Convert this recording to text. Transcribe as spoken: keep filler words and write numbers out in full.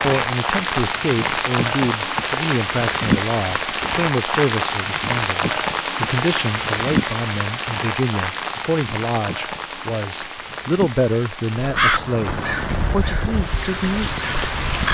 For an attempt to escape, or indeed for any infraction of the law, term of service was extended. The condition of light bondmen in Virginia, according to Lodge, was "little better than that of slaves." The Portuguese stood mute.